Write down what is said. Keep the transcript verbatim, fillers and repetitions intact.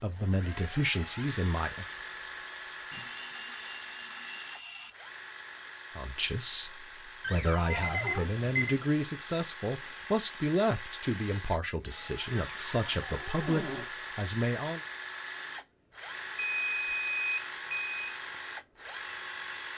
of the many deficiencies in my conscience. Whether I have been in any degree successful must be left to the impartial decision of such of the public as may on